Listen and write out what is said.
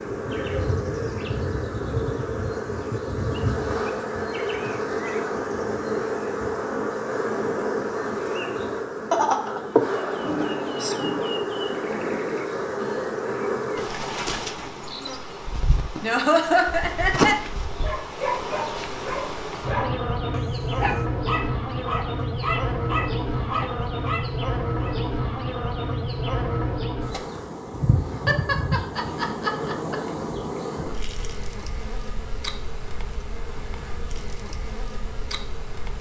No.